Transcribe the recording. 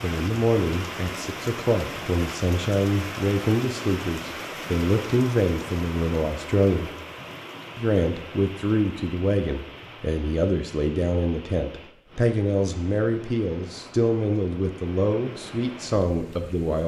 And in the morning, at 6 o'clock, when the sunshine wakened the sleepers, they looked in vain for the little Australian. Grant withdrew to the wagon, and the others lay down in the tent. Paganel's merry peals still mingled with the low, sweet song of the wild